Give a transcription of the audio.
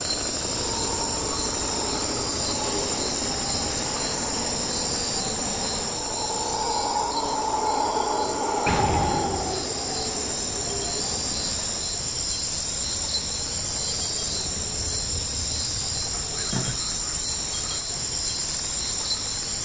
(no speech)